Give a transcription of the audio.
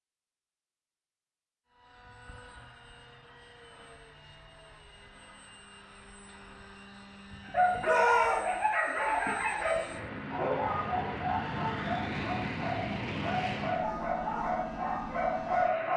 (no speech)